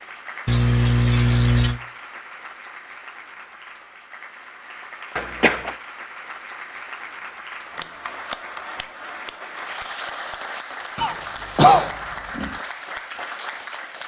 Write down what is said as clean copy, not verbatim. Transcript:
(no speech)